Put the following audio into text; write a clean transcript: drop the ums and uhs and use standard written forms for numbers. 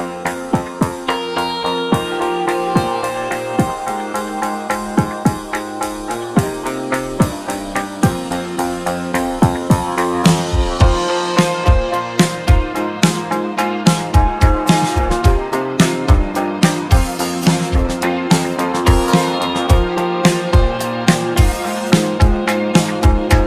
(no speech)